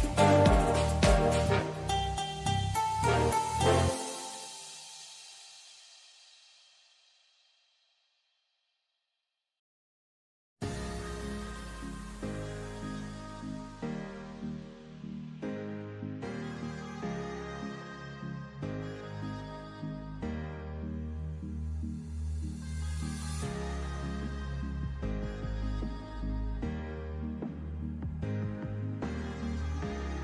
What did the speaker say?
(no speech)